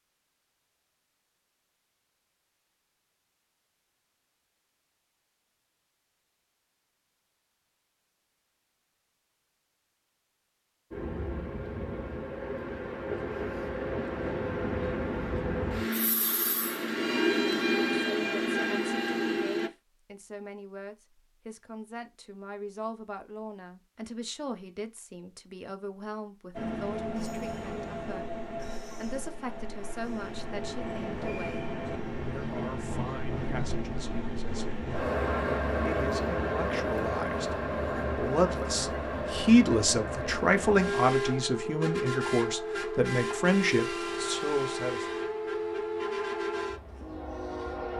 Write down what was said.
In so many words, his consent to my resolve about Lorna, and to be sure he did seem to be overwhelmed with the thought of his treatment of her, and this affected her so much that she leaned away. There are fine passages in his essay. It is intellectualized, bloodless, heedless of the trifling oddities of human intercourse that make friendship so satisfying.